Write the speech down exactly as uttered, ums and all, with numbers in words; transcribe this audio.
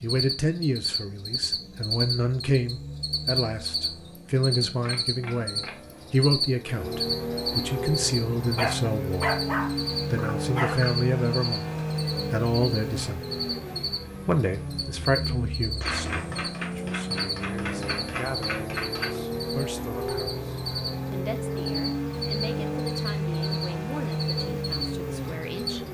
He waited ten years for release, and when none came, at last, feeling his mind giving way, he wrote the account, which he concealed in the cell wall, denouncing the family of Evermont and all their descendants. One day, this frightful human soul, which was so years gathering, burst through the palace. Condense the air, and make it for the time being weigh more than fifteen pounds to the square inch,